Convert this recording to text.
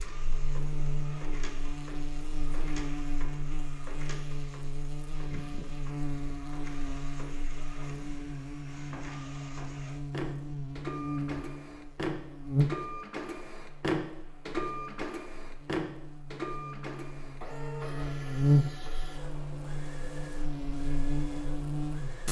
(no speech)